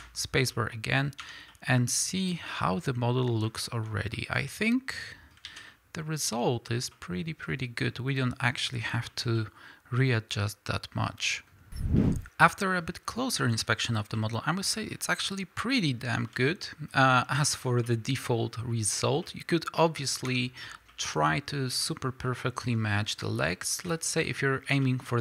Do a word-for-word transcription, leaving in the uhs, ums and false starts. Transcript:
spacebar again, and see how the model looks already. I think the result is pretty, pretty good. We don't actually have to readjust that much. After a bit closer inspection of the model, I must say it's actually pretty damn good. Uh, as for the default result, you could obviously try to super perfectly match the legs. Let's say if you're aiming for